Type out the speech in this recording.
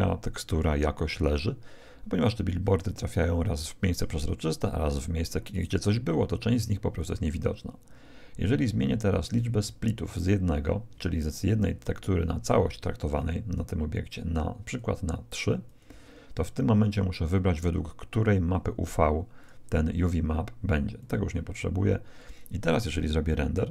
tekstura jakoś leży. Ponieważ te billboardy trafiają raz w miejsce przezroczyste, a raz w miejsce, gdzie coś było, to część z nich po prostu jest niewidoczna. Jeżeli zmienię teraz liczbę splitów z jednego, czyli z jednej tektury na całość traktowanej na tym obiekcie, na przykład na 3, to w tym momencie muszę wybrać, według której mapy UV ten UV map będzie. Tego już nie potrzebuję. I teraz, jeżeli zrobię render,